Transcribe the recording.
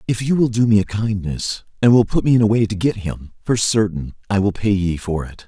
If you will do me a kindness, and will put me in a way to get him, for certain I will pay ye for it.